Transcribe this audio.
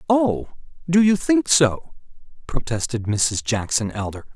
"Oh, do you think so?" protested Mrs. Jackson Elder.